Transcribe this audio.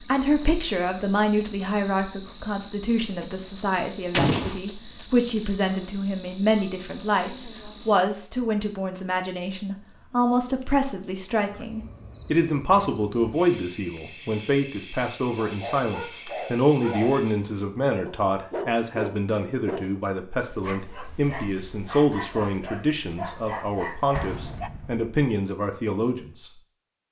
and her picture of the minutely hierarchical constitution of the society of that city, which she presented to him in many different lights, was, to Winterbourne's imagination, almost oppressively striking. It is impossible to avoid this evil when faith is passed over in silence, and only the ordinances of men are taught, as has been done hitherto by the pestilent, impious, and soul-destroying traditions of our pontiffs and opinions of our theologians.